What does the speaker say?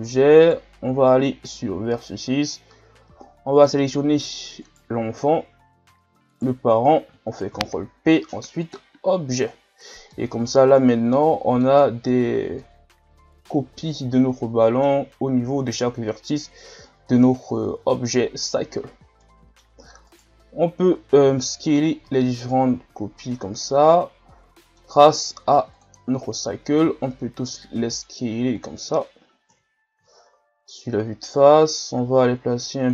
On va aller sur verset 6. On va sélectionner l'enfant, le parent, on fait CTRL P, ensuite objet. Et comme ça, là maintenant, on a des copies de notre ballon au niveau de chaque vertice de notre objet cycle. On peut scaler les différentes copies comme ça. Grâce à notre cycle, on peut tous les scaler comme ça. Sur la vue de face, on va les placer un